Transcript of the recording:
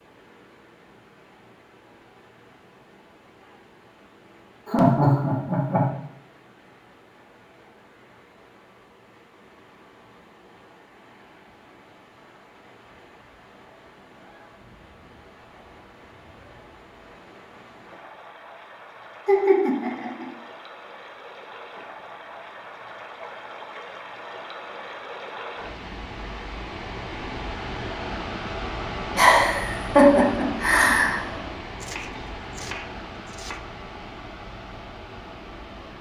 (no speech)